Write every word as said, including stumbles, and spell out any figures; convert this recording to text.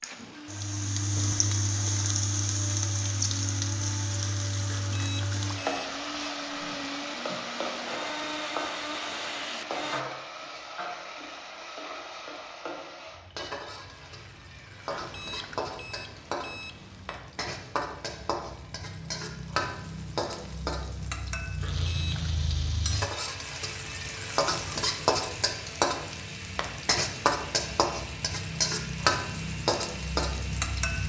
(no speech)